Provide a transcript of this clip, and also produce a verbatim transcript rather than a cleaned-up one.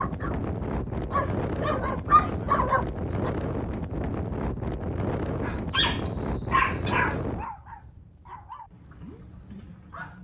(no speech)